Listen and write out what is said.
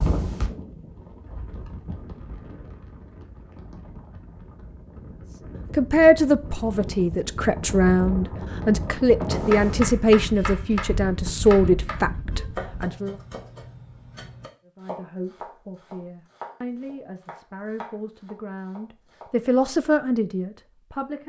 Compared to the poverty that crept round and clipped the anticipation of the future down to sordid fact and of either hope or fear. Finally, as the sparrow falls to the ground, the philosopher and idiot, publican